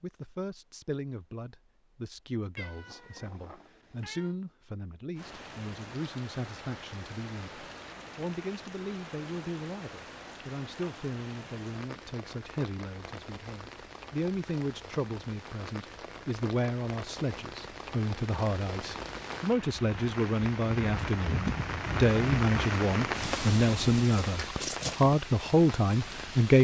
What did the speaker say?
With the first spilling of blood, the skua gulls assemble, and soon, for them at least, there is a gruesome satisfaction to be reaped. One begins to believe they will be reliable, but I'm still fearing that they will not take such heavy loads as we'd hoped. The only thing which troubles me at present is the wear on our sledges, owing to the hard ice. The motor sledges were running by the afternoon, Day managing one and Nelson the other, hard the whole time, and gave